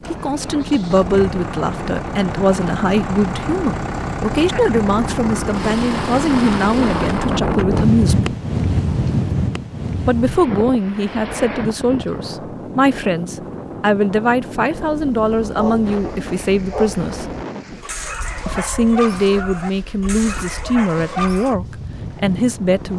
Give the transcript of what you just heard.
He constantly bubbled with laughter and was in a high good humor, occasional remarks from his companion causing him now and again to chuckle with amusement. But before going, he had said to the soldiers, "My friends, I will divide $5,000 among you if we save the prisoners. If a single day would make him lose the steamer at New York, and his bet